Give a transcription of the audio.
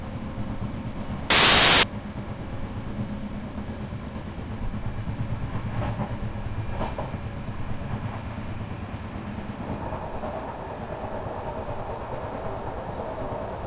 (no speech)